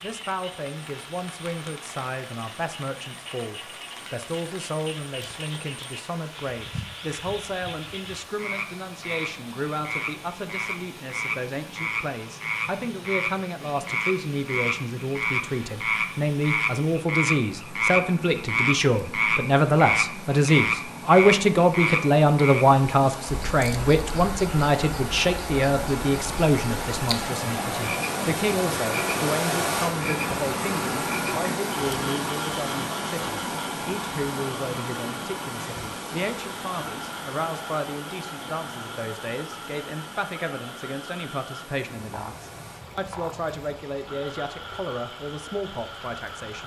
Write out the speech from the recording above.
This battle thing gives one swing to its scythe and our best merchants fall. Their stalls are sold and they slink into dishonoured graves. This wholesale and indiscriminate denunciation grew out of the utter dissoluteness of those ancient plays. I think that we are coming at last to treat inebriation as it ought to be treated, namely as an awful disease, self-inflicted to be sure, but nevertheless a disease. I wish to God we could lay under the wine casks of Train, which, once ignited, would shake the earth with the explosion of this monstrous iniquity. The king also, who aims at common good for the whole kingdom, by his rule rules all the government of cities, each who rules over his own particular city. The ancient fathers, aroused by the indecent dances of those days, gave emphatic evidence against any participation in the dance. Might as well try to regulate the Asiatic cholera or the smallpox by taxation.